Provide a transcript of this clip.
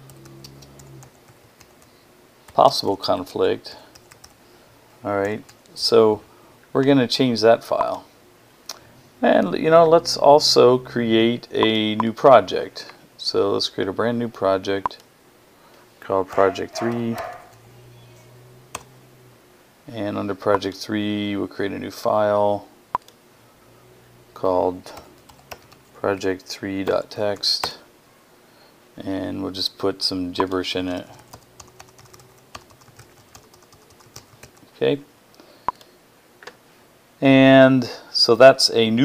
possible conflict. Alright, so we're going to change that file. And let's also create a new project. So let's create a brand new project called Project 3. And under Project 3 we'll create a new file called project3.txt, and we'll just put some gibberish in it. Okay, and so that's a new